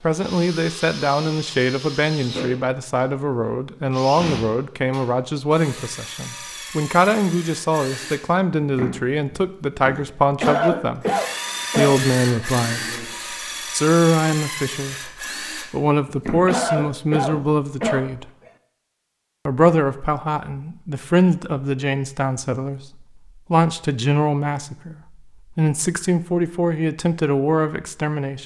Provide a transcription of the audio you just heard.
Presently they sat down in the shade of a banyan tree by the side of a road, and along the road came a Raja's wedding procession. When Kara and Guja saw this, they climbed into the tree and took the tiger's pawn shop with them. The old man replied, "Sir, I am a fisher, but one of the poorest and most miserable of the trade. A brother of Powhatan, the friend of the Jamestown settlers, launched a general massacre, and in 1644 he attempted a war of extermination.